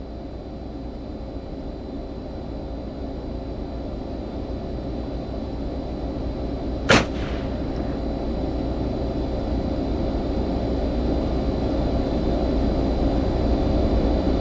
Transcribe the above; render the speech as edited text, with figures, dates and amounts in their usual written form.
(no speech)